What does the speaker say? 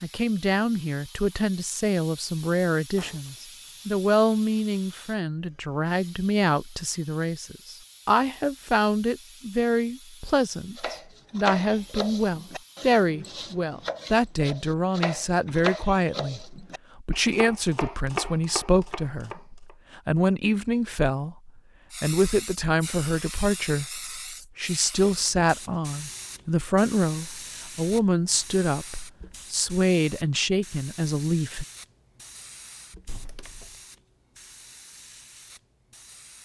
I came down here to attend a sale of some rare editions, and a well-meaning friend dragged me out to see the races. I have found it very pleasant, and I have been well, very well." That day Dorani sat very quietly, but she answered the prince when he spoke to her. And when evening fell, and with it the time for her departure, she still sat on. In the front row, a woman stood up, swayed and shaken as a leaf.